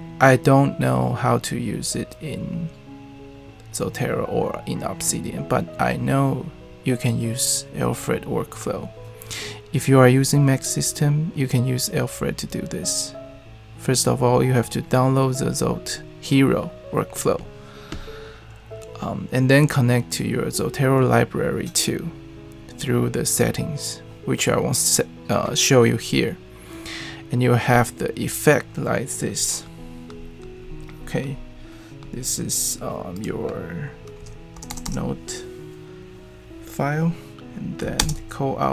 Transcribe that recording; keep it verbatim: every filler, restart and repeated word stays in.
I don't know how to use it in Zotero or in Obsidian, but I know you can use Alfred workflow. If you are using Mac system, you can use Alfred to do this. First of all, you have to download the Zot Hero workflow, um, and then connect to your Zotero library too through the settings, which I will set, uh, show you here. And you have the effect like this. Okay, this is um, your note file, and then call out